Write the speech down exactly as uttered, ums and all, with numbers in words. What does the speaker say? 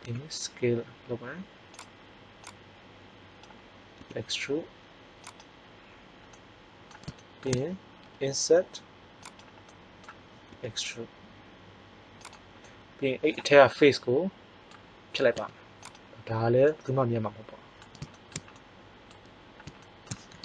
ini scale lumayan, extrude, ini insert, extrude, ပြီးအဲ့အထက်က face ကိုဖြတ်လိုက်ပါမယ်ဒါလည်းဘယ်သူမှမြင်မှာမဟုတ်ပါဘူး